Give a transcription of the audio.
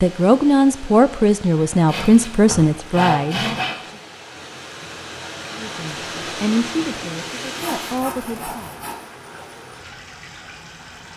that Grognon's poor prisoner was now Prince Personet's bride, and entreated her to forget all that had passed.